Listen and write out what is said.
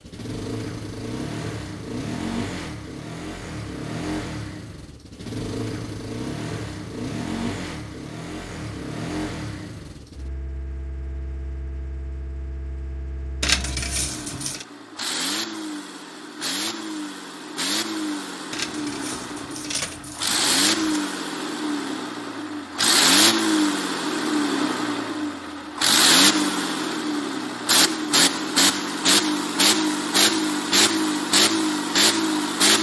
(no speech)